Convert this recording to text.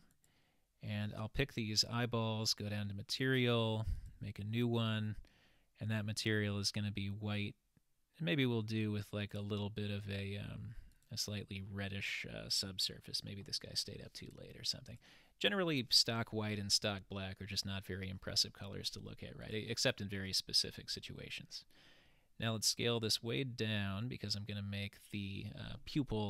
And I'll pick these eyeballs, go down to material, make a new one, and that material is going to be white. And maybe we'll do with like a little bit of a slightly reddish subsurface. Maybe this guy stayed up too late or something. Generally, stock white and stock black are just not very impressive colors to look at, right? Except in very specific situations. Now let's scale this way down because I'm going to make the pupil